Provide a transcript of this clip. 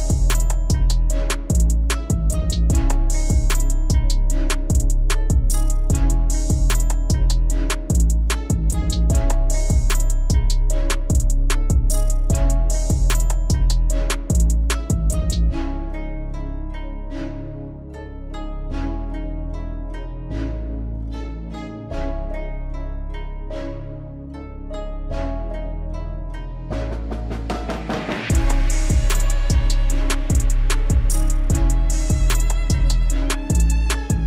(no speech)